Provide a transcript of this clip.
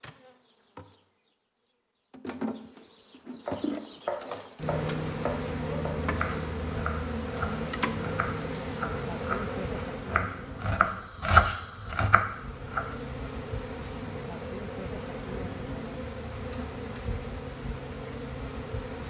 (no speech)